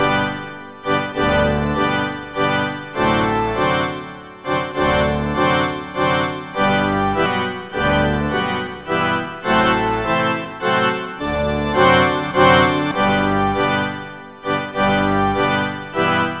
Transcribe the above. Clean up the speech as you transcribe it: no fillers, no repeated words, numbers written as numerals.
(no speech)